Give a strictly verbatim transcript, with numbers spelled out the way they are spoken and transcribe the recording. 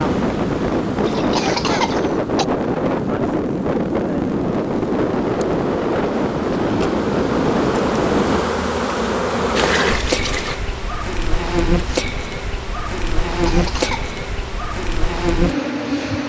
(no speech)